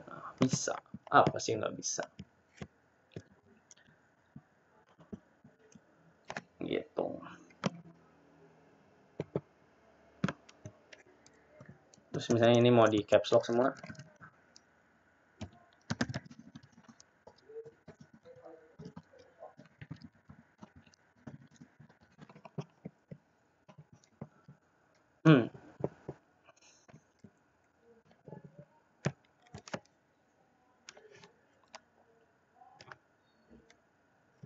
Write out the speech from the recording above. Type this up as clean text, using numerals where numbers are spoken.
Bisa. Apa sih nggak bisa? Gitu. Terus misalnya ini mau di caps lock semua.